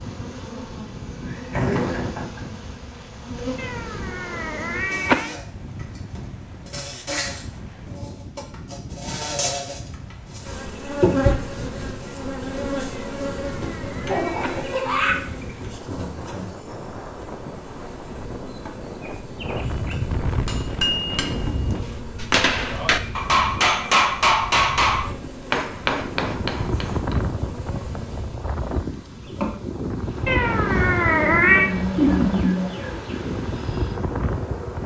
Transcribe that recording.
(no speech)